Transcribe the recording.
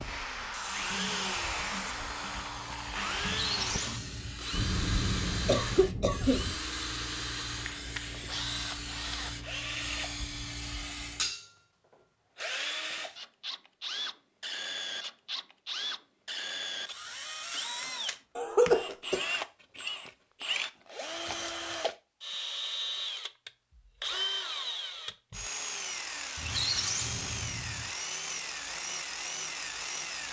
(no speech)